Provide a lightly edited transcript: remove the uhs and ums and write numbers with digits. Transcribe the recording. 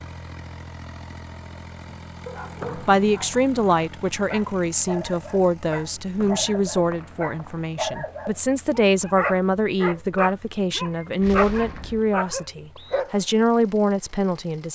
by the extreme delight which her inquiries seemed to afford those to whom she resorted for information. But since the days of our grandmother Eve, the gratification of inordinate curiosity has generally borne its penalty in disappearance.